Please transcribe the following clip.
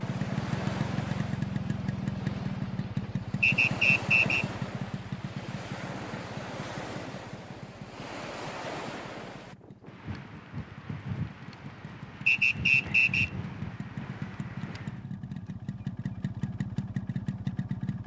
(no speech)